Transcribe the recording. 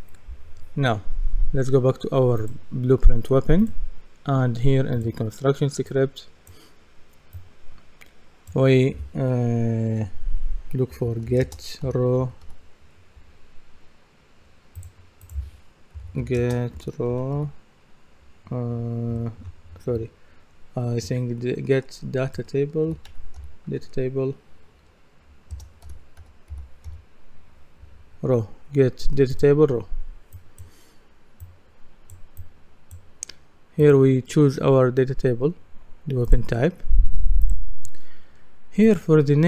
Now let's go back to our blueprint weapon, and here in the construction script we look for get raw I think the get data table row, get data table row. Here we choose our data table, the weapon type. Here for the